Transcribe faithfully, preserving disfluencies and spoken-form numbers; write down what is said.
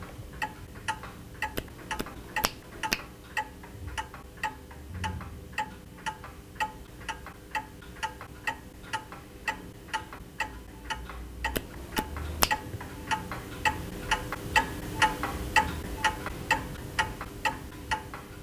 (no speech)